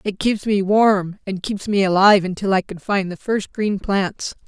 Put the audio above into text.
It keeps me warm and keeps me alive until I can find the first green plants.